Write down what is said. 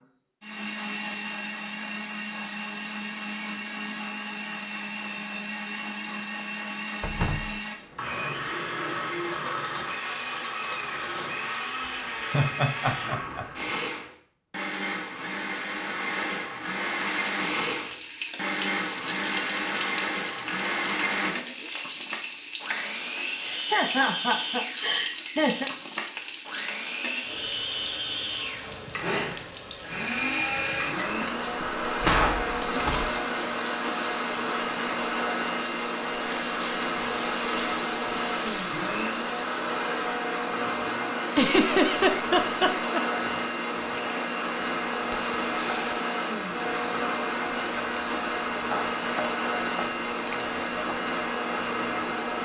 (no speech)